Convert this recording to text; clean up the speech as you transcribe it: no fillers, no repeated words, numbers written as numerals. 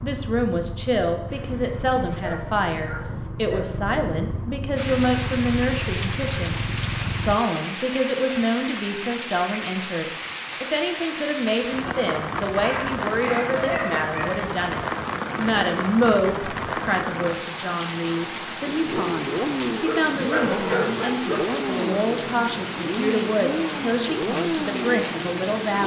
This room was chill because it seldom had a fire. It was silent because remote from the nursery and kitchen. Solemn because it was known to be so seldom entered. If anything could have made him thin, the way he worried over this matter would have done it. "Madam Mope!" cried the voice of John Reed. Then he paused. He found the room apparently empty. The little rolled cautiously through the woods till she came to the brink of a little valley.